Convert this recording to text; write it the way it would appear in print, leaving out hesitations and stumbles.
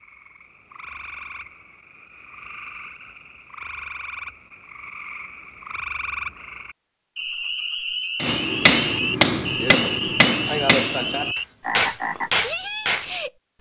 Beautiful. I think that looks fantastic.